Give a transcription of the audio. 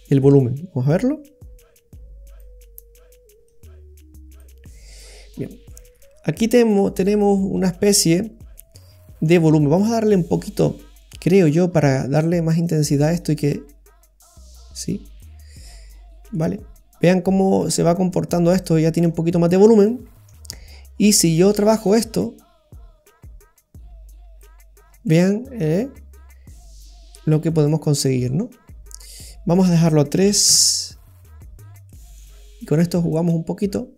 el volumen. Vamos a verlo. Bien. Aquí tenemos una especie de volumen. Vamos a darle un poquito, creo yo, para darle más intensidad a esto y que... ¿Sí? ¿Vale? Vean cómo se va comportando esto. Ya tiene un poquito más de volumen. Y si yo trabajo esto... Vean lo que podemos conseguir, ¿no? Vamos a dejarlo a 3. Y con esto jugamos un poquito.